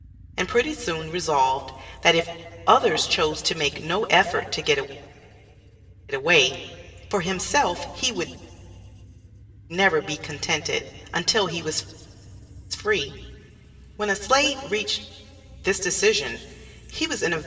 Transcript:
and pretty soon resolved that if others chose to make no effort to get away, for himself he would never be contented until he was free. When a slave reached this decision, he was in a